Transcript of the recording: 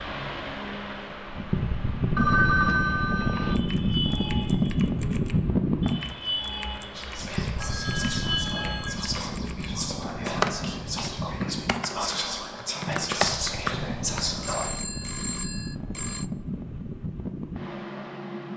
(no speech)